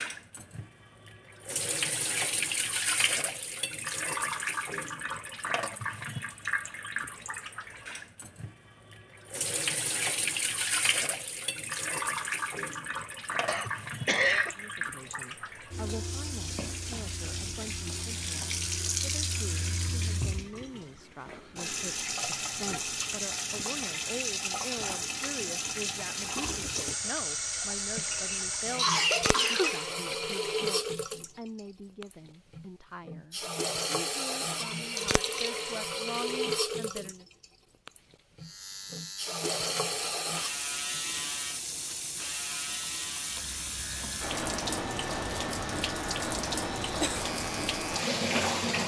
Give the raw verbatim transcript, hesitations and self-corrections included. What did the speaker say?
And may be given entire. There swept longing and bitterness.